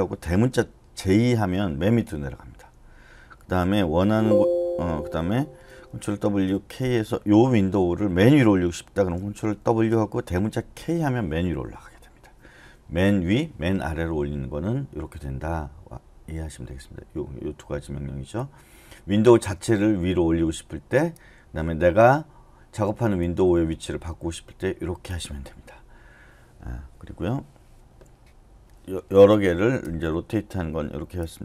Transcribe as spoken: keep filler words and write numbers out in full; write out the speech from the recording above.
대문자 제이 하면 맨 밑으로 내려갑니다. 그 다음에 원하는 어, 그 다음에 컨트롤 더블유 K에서 요 윈도우를 맨 위로 올리고 싶다. 그럼 컨트롤 더블유 하고 대문자 K 하면 맨 위로 올라가게 됩니다. 맨 위, 맨 아래로 올리는 거는 이렇게 된다. 이해하시면 되겠습니다. 요, 요 두 가지 명령이죠. 윈도우 자체를 위로 올리고 싶을 때, 그 다음에 내가 작업하는 윈도우의 위치를 바꾸고 싶을 때 이렇게 하시면 됩니다. 아, 그리고요 여러 개를 이제 로테이트 하는 건 이렇게 했습니다.